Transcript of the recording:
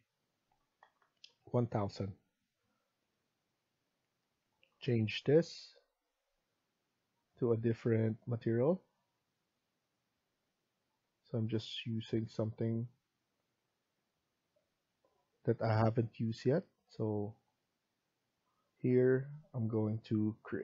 1000. Change this to a different material. So I'm just using something that I haven't used yet. So here I'm going to create